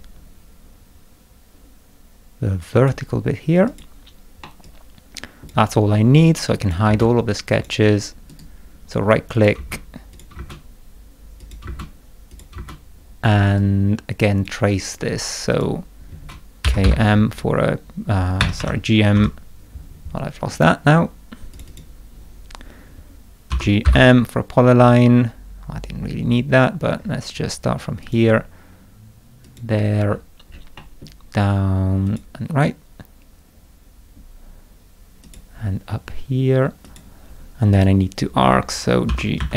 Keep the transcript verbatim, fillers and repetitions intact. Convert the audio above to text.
the vertical bit here. That's all I need, so I can hide all of the sketches. So right click, and again trace this. So K M for a, uh, sorry, G M, well I've lost that now. G M for a polyline. I didn't really need that, but let's just start from here, there, down and right, and up here, and then I need two arcs, so G